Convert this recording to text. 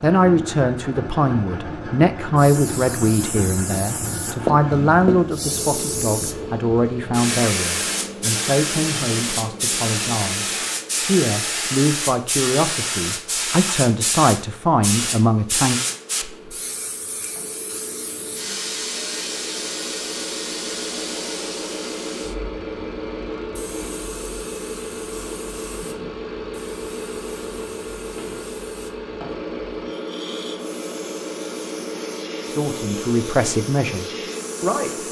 Then I returned through the pine wood, neck high with red weed here and there, to find the landlord of the Spotted Dog had already found burial, and so came home past the college arms. Here, moved by curiosity, I turned aside to find, among a tank resorting to repressive measures. Right.